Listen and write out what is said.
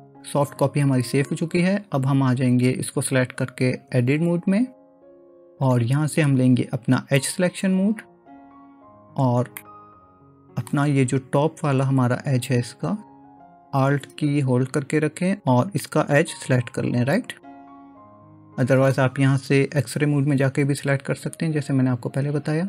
Soft copy हमारी save हो चुकी है। अब हम आ जाएंगे इसको सेलेक्ट करके एडिट मोड में और यहाँ से हम लेंगे अपना एज सिलेक्शन मोड और अपना ये जो टॉप वाला हमारा एज है इसका आल्ट की होल्ड करके रखें और इसका एज सेलेक्ट कर लें, राइट। अदरवाइज़ आप यहाँ से एक्सरे मोड में जाके भी सिलेक्ट कर सकते हैं जैसे मैंने आपको पहले बताया।